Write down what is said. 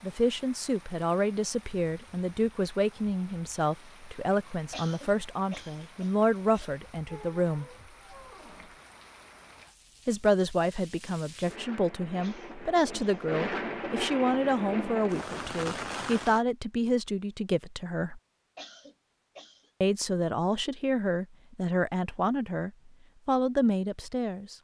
The fish and soup had already disappeared, and the Duke was wakening himself to eloquence on the first entree when Lord Rufford entered the room. His brother's wife had become objectionable to him, but as to the girl, if she wanted a home for a week or two, he thought it to be his duty to give it to her. Made so that all should hear her, that her aunt wanted her, followed the maid upstairs.